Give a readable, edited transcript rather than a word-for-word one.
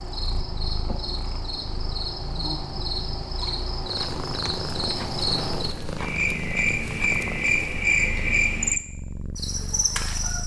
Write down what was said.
(no speech)